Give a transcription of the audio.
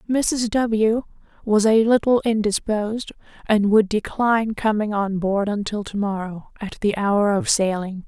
Mrs. W. was a little indisposed, and would decline coming on board until tomorrow, at the hour of sailing.